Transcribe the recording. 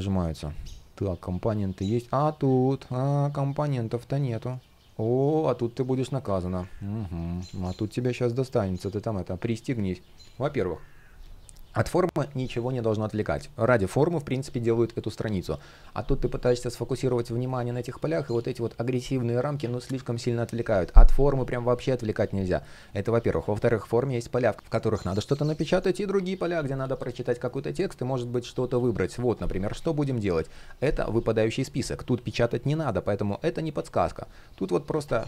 Нажимаются. Так, компоненты есть. А тут компонентов-то нету. О, а тут ты будешь наказана. Угу. А тут тебе сейчас достанется. Ты там пристегнись. Во-первых, от формы ничего не должно отвлекать. Ради формы, в принципе, делают эту страницу. А тут ты пытаешься сфокусировать внимание на этих полях, и вот эти вот агрессивные рамки, ну, слишком сильно отвлекают. От формы прям вообще отвлекать нельзя. Это во-первых. Во-вторых, в форме есть поля, в которых надо что-то напечатать, и другие поля, где надо прочитать какой-то текст и, может быть, что-то выбрать. Вот, например, что будем делать? Это выпадающий список. Тут печатать не надо, поэтому это не подсказка. Тут вот просто